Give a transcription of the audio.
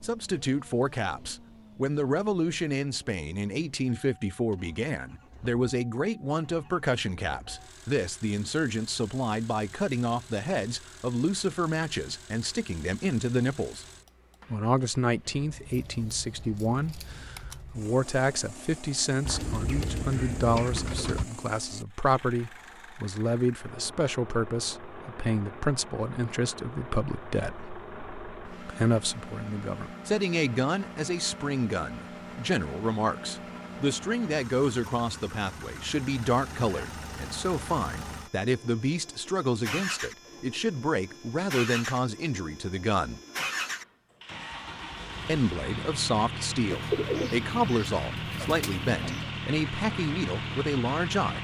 Substitute for caps. When the revolution in Spain in 1854 began, there was a great want of percussion caps. This the insurgents supplied by cutting off the heads of lucifer matches and sticking them into the nipples. On August 19, 1861, a war tax of 50 cents on each $100 of certain classes of property was levied for the special purpose of paying the principal and interest of the public debt and of supporting the government. Setting a gun as a spring gun. General remarks. The string that goes across the pathway should be dark colored and so fine that if the beast struggles against it, it should break rather than cause injury to the gun. End blade of soft steel, a cobbler's awl, slightly bent, and a packing needle with a large eye